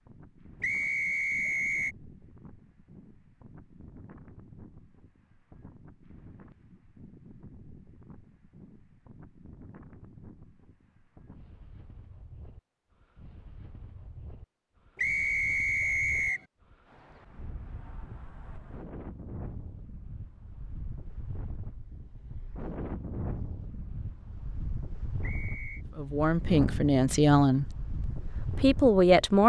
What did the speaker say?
Of warm pink for Nancy Ellen. People will yet more